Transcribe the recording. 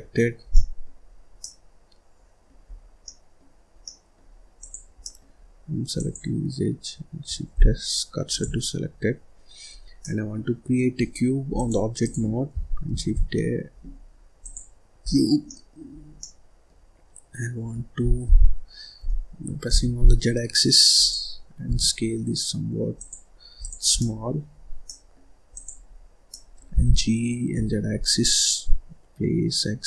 I'm selecting this edge and shift S cursor to selected, and I want to create a cube on the object node and shift a cube. I want to pressing on the Z axis and scale this somewhat small, and G and Z axis place X